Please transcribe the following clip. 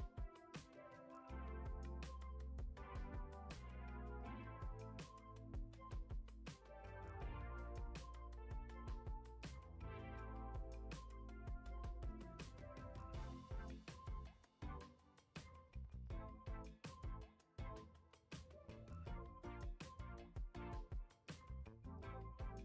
(no speech)